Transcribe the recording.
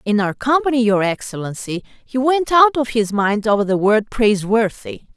In our company, Your Excellency, he went out of his mind over the word praiseworthy.